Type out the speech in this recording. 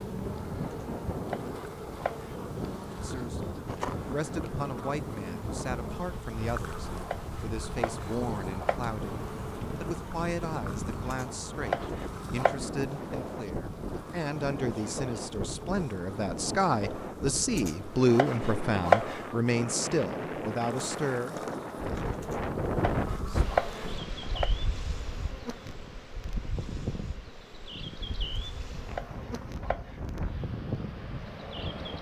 Rested upon a white man who sat apart from the others, with his face worn and clouded, but with quiet eyes that glanced straight, interested and clear. And under the sinister splendor of that sky, the sea, blue and profound, remained still, without a stir.